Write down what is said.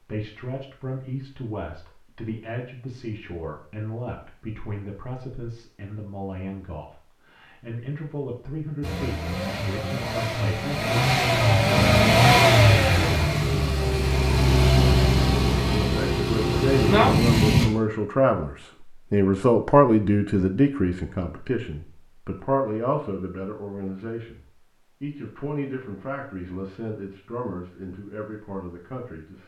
They stretched from east to west to the edge of the seashore and left between the precipice and the Malayan Gulf an interval of 300 feet, which in some places of commercial travelers, a result partly due to the decrease in competition, but partly also the better organization. Each of 20 different factories must send its drummers into every part of the country to